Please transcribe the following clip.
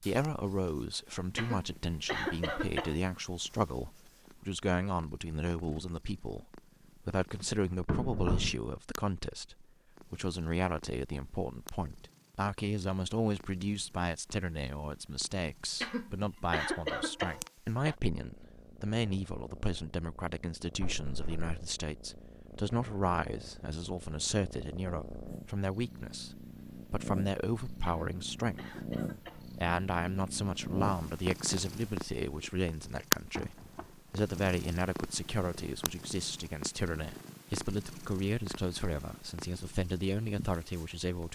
The error arose from too much attention being paid to the actual struggle which was going on between the nobles and the people, without considering the probable issue of the contest, which was in reality the important point. Anarchy is almost always produced by its tyranny or its mistakes, but not by its want of strength. In my opinion, the main evil of the present democratic institutions of the United States does not arise, as is often asserted in Europe, from their weakness, but from their overpowering strength. And I am not so much alarmed at the excessive liberty which reigns in that country, as at the very inadequate securities which exist against tyranny. His political career is closed forever, since he has offended the only authority which is able